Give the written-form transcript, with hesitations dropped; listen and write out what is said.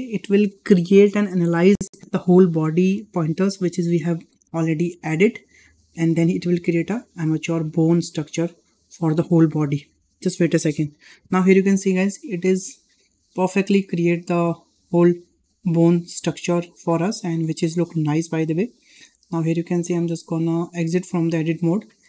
it will create and analyze the whole body pointers, which is we have already added, and then it will create a amateur bone structure for the whole body. Just wait a second. Now here you can see, guys, it is perfectly create the whole bone structure for us, and which is look nice, by the way. Now here you can see I'm just gonna exit from the edit mode,